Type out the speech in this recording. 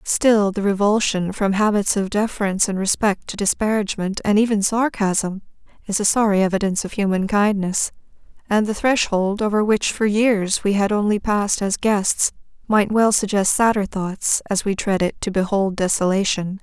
Still, the revulsion from habits of deference and respect to disparagement and even sarcasm is a sorry evidence of human kindness, and the threshold over which for years we had only passed as guests might well suggest sadder thoughts as we tread it to behold desolation.